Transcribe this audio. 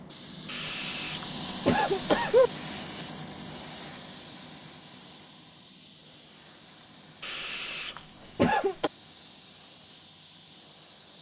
(no speech)